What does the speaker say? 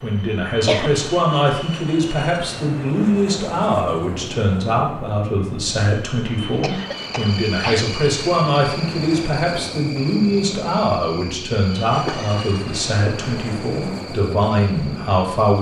When dinner has a pressed one, I think it is perhaps the gloomiest hour which turns up out of the sad 24. When dinner has a pressed one, I think it is perhaps the gloomiest hour which turns up out of the sad 24. Divine how far